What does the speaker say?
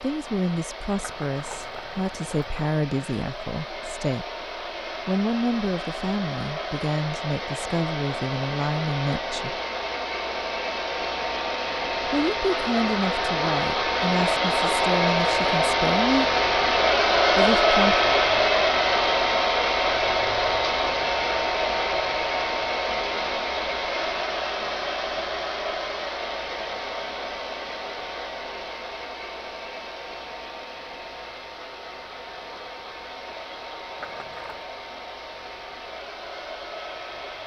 Things were in this prosperous, not to say paradisiacal, state when one member of the family began to make discoveries of an alarming nature. "Will you be kind enough to write and ask Mrs. Sterling if she can spare me?" As if prompted.